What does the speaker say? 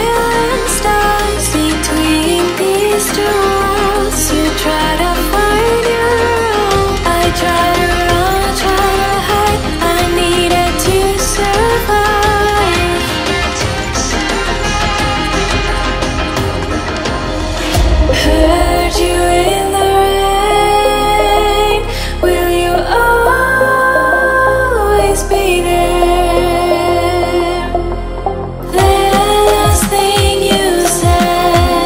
Stars between these two worlds, you try to find your own. I try to run, try to hide. I needed to survive. Heard you in the rain. Will you always be there? The last thing you said.